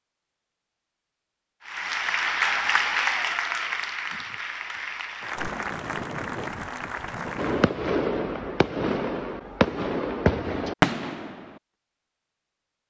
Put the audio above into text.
(no speech)